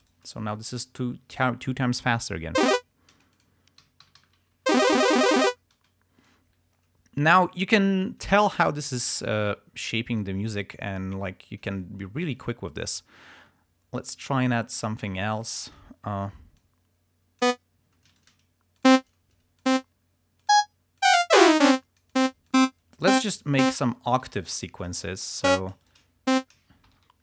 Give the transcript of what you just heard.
So now this is two times faster again. Now you can tell how this is shaping the music, and like you can be really quick with this. Let's try and add something else. Let's just make some octave sequences. So